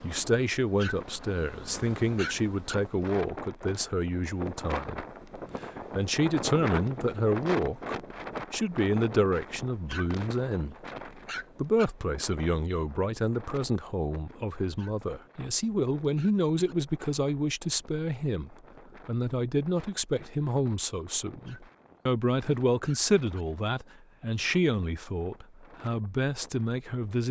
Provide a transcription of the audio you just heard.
Eustacia went upstairs, thinking that she would take a walk at this her usual time, and she determined that her walk should be in the direction of Bloom's End, the birthplace of young Yeobright and the present home of his mother. "Yes, he will, when he knows it was because I wished to spare him, and that I did not expect him home so soon." Yeobright had well considered all that, and she only thought how best to make her visit